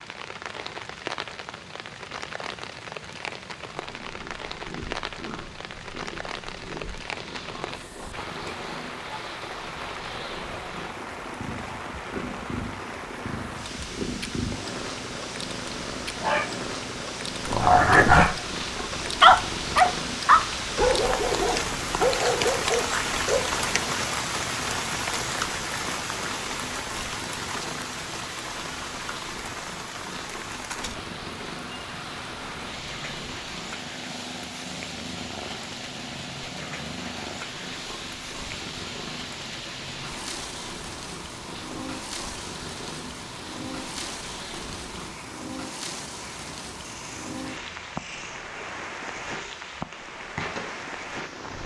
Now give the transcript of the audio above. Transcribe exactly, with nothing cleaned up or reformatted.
(no speech)